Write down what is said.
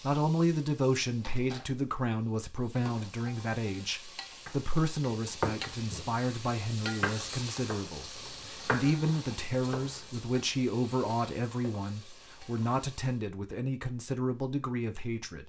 Not only the devotion paid to the crown was profound during that age, the personal respect inspired by Henry was considerable, and even the terrors with which he overawed everyone were not attended with any considerable degree of hatred.